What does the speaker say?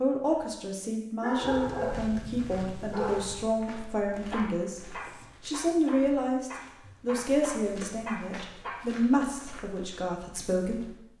whole orchestra seemed marshalled upon the keyboard under those strong, firm fingers. She suddenly realised, though scarcely understanding it, the must of which Garth had spoken.